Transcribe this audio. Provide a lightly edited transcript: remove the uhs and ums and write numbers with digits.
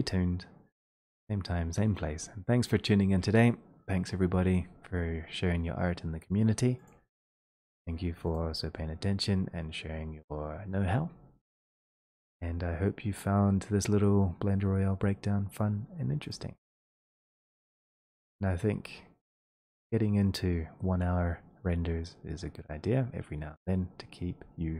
tuned. Same time, same place. And thanks for tuning in today. Thanks everybody for sharing your art in the community. Thank you for also paying attention and sharing your know-how. And I hope you found this little Blender Royale breakdown fun and interesting. And I think getting into 1 hour renders is a good idea every now and then to keep you